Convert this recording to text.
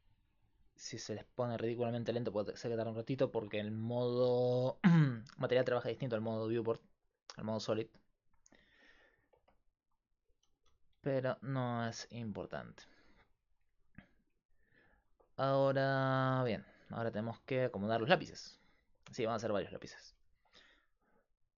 si se les pone ridículamente lento puede ser que tarde un ratito, porque el modo material trabaja distinto al modo viewport, al modo solid. Pero no es importante. Ahora bien, ahora tenemos que acomodar los lápices. Sí, vamos a hacer varios lápices.